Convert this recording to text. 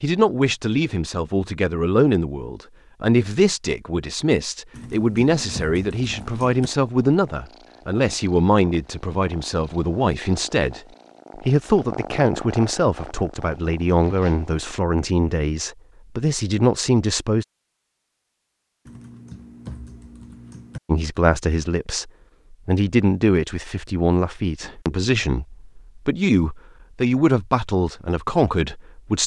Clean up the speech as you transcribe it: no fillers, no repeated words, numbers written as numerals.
He did not wish to leave himself altogether alone in the world, and if this Dick were dismissed, it would be necessary that he should provide himself with another, unless he were minded to provide himself with a wife instead. He had thought that the Count would himself have talked about Lady Ongar and those Florentine days, but this he did not seem disposed to. His glass to his lips, and he didn't do it with 51 Lafitte in position. But you, though you would have battled and have conquered, would